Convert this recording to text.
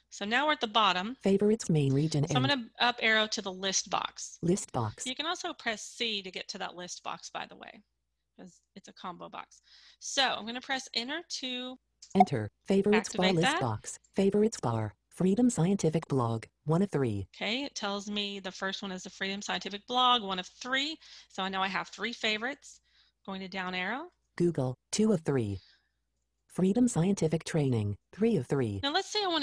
So now we're at the bottom. Favorites, main region. So I'm going to up arrow to the list box. List box. You can also press C to get to that list box, by the way, because it's a combo box. So I'm going to press enter to enter. Favorites bar list box. Favorites bar. Freedom Scientific blog. 1 of 3. Okay, it tells me the first one is the Freedom Scientific blog, 1 of 3. So I know I have 3 favorites. Going to down arrow. Google, 2 of 3. Freedom Scientific training, 3 of 3. Now let's say I want